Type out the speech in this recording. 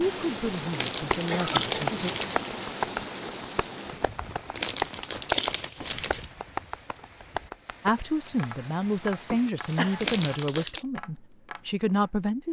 You could believe that the letter was so... Have to assume that Mademoiselle Stangerson knew that the murderer was coming. She could not prevent